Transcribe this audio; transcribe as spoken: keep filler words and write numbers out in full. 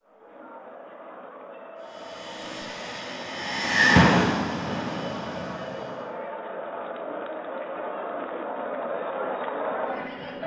(no speech)